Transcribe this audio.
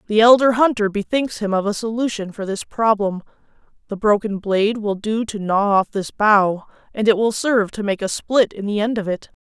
The elder hunter bethinks him of a solution for this problem. The broken blade will do to gnaw off this bough, and it will serve to make a split in the end of it.